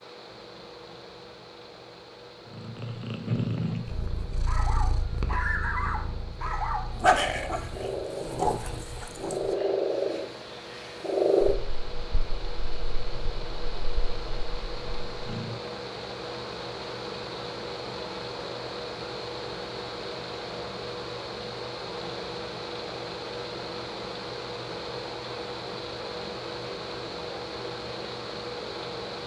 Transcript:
(no speech)